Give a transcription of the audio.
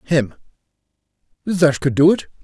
Him. That could do it.